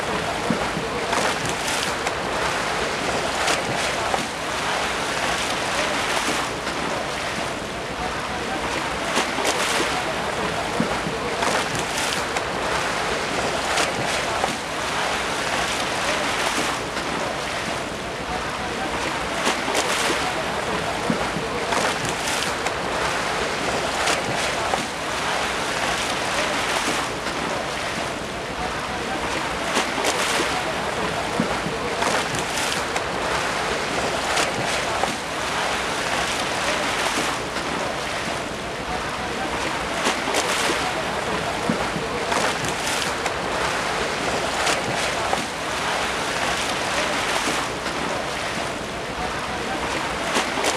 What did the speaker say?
(no speech)